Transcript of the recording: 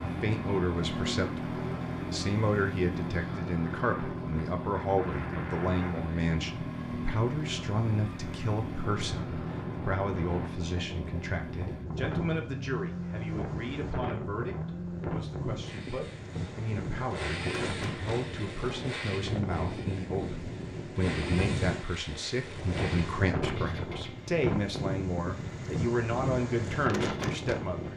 Faint odor was perceptible, the same odor he had detected in the carpet in the upper hallway of the Langmore mansion. Powder strong enough to kill a person. The brow of the old physician contracted. Gentlemen of the jury, have you agreed upon a verdict? Was the question put. I mean a powder that could be held to a person's nose and mouth in the open, when it would make that person sick and give him cramps, perhaps. Say, Miss Langmore, that you were not on good terms with your stepmother.